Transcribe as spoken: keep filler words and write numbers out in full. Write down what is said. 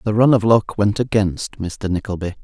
The run of luck went against Mister Nickleby.